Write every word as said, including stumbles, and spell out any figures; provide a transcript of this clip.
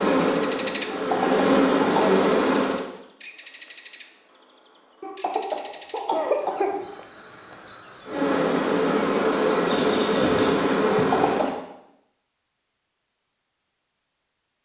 (no speech)